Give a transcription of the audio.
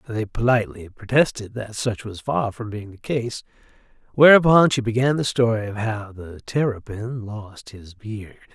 They politely protested that such was far from being the case, whereupon she began the story of how the Terrapin lost his beard.